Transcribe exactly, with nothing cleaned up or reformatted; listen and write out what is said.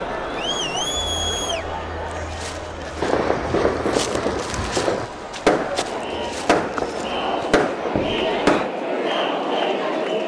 (no speech)